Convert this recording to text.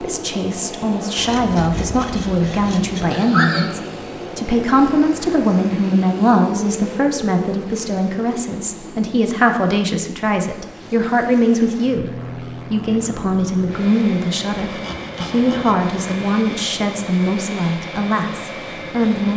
This chaste, almost shy love is not devoid of gallantry by any means. To pay compliments to the woman whom a man loves is the first method of bestowing caresses, and he is half audacious who tries it. Your heart remains with you. You gaze upon it in the gloom with a shudder. The human heart is the one which sheds the most light, alas, and the most